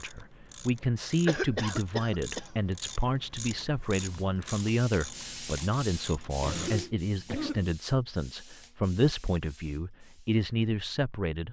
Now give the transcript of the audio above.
chapter, we conceive to be divided, and its parts to be separated one from the other, but not in so far as it is extended substance. From this point of view, it is neither separated